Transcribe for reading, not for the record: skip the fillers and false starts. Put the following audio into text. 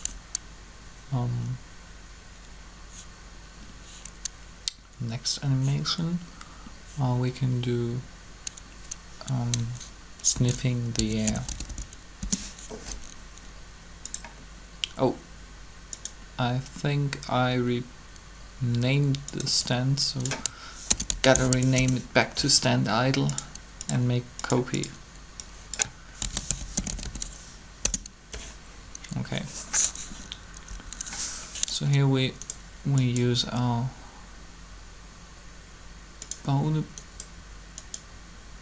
Next animation, we can do sniffing the air. Oh, I think I renamed the stand, so gotta rename it back to stand idle and make copy. Okay, so here we use our